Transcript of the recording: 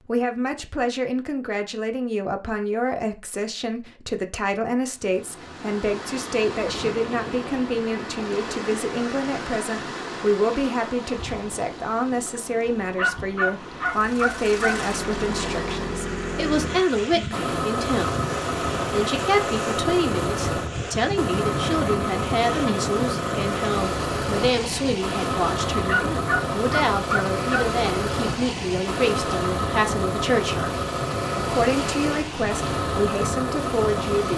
We have much pleasure in congratulating you upon your accession to the title and estates, and beg to state that should it not be convenient to you to visit England at present, we will be happy to transact all necessary matters for you, on your favoring us with instructions. It was Anna Whitcomb in town, and she kept me for 20 minutes, telling me the children had the measles, and how Madame Sweeney had watched her. No doubt they'll either that and keep neatly on the gravestone at the passing of the churchyard. According to your request, we hasten to forward you the